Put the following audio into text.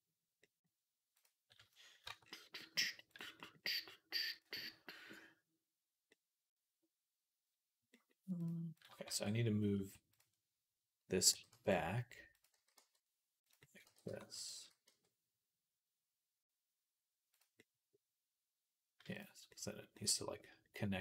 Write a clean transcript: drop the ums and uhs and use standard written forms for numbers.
Okay, so I need to move this back like this. Yeah, because then it needs to like connect